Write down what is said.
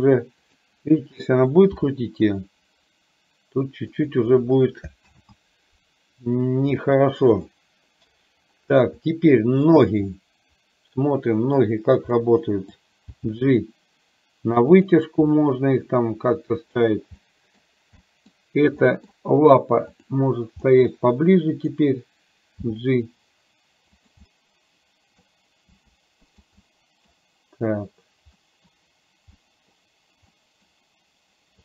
Уже, видите, если она будет крутить ее, тут чуть-чуть уже будет нехорошо. Так, теперь ноги. Смотрим ноги, как работают. G. На вытяжку можно их там как-то ставить. Эта лапа может стоять поближе теперь. G. Так.